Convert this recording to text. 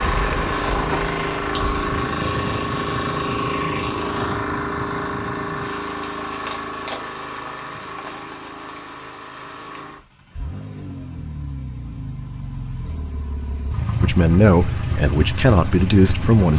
Which men know, and which cannot be deduced from what